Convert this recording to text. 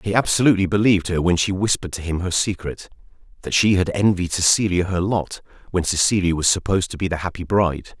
He absolutely believed her when she whispered to him her secret, that she had envied Cecilia her lot when Cecilia was supposed to be the happy bride.